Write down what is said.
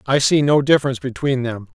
I see no difference between them.